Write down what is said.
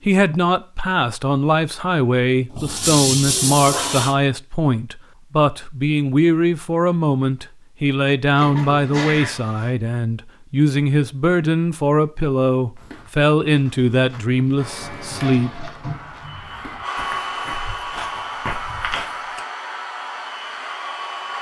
He had not passed on life's highway the stone that marks the highest point, but, being weary for a moment, he lay down by the wayside and, using his burden for a pillow, fell into that dreamless sleep.